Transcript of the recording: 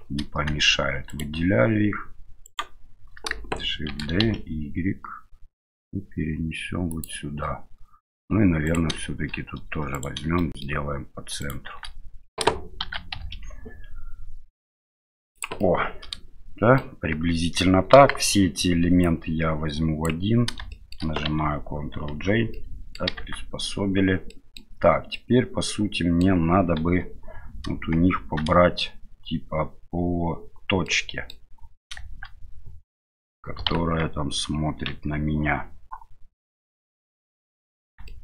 не помешает. Выделяю их. Shift-D, Y. И перенесем вот сюда. Ну и, наверное, все-таки тут тоже возьмем, сделаем по центру. О, да, приблизительно так. Все эти элементы я возьму в один. Нажимаю Ctrl-J. Так, приспособили. Так, теперь, по сути, мне надо бы вот у них побрать типа по точке, которая там смотрит на меня.